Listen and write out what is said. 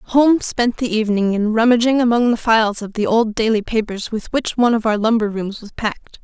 Holmes spent the evening in rummaging among the files of the old daily papers with which one of our lumber rooms was packed.